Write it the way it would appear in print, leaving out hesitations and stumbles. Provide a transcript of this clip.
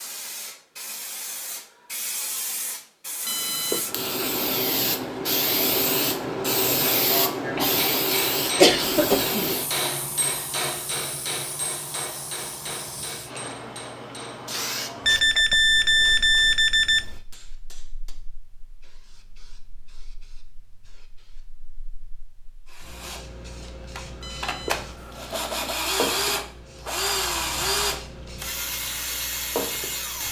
(no speech)